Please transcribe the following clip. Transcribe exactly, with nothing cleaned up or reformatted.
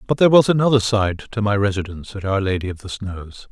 But there was another side to my residence at Our Lady of the Snows.